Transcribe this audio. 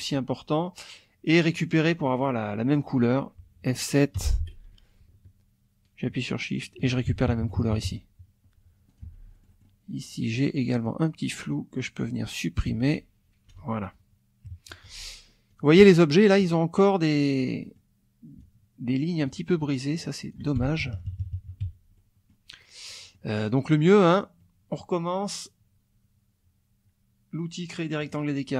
aussi important, et récupérer pour avoir la même couleur, F7, j'appuie sur Shift, et je récupère la même couleur ici. Ici j'ai également un petit flou que je peux venir supprimer, voilà. Vous voyez les objets, là ils ont encore des lignes un petit peu brisées, ça c'est dommage. Donc le mieux, hein, on recommence, l'outil créer des rectangles et des carrés.